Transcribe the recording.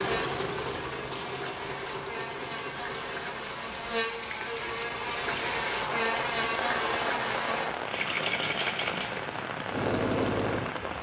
(no speech)